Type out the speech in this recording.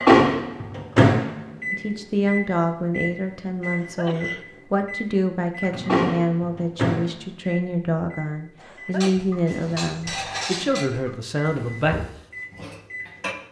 Teach the young dog when 8 or 10 months old what to do by catching an animal that you wish to train your dog on and leading it around. The children heard the sound of a bat.